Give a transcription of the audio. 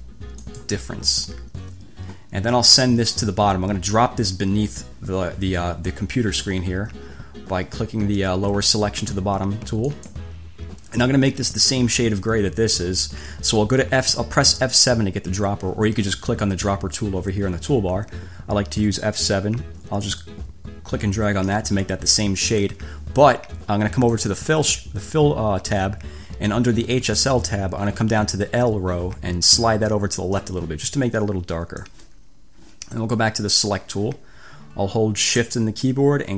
difference. And then I'll send this to the bottom. I'm going to drop this beneath the computer screen here by clicking the lower selection to the bottom tool. And I'm going to make this the same shade of gray that this is. So I'll go to I'll press F7 to get the dropper, or you could just click on the dropper tool over here in the toolbar. I like to use F7. I'll just click and drag on that to make that the same shade. But I'm going to come over to the fill tab, and under the HSL tab, I'm going to come down to the L row and slide that over to the left a little bit, just to make that a little darker. And we'll go back to the select tool. I'll hold Shift in the keyboard and